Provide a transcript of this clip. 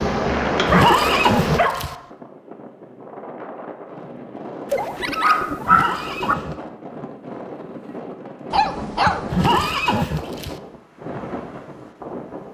(no speech)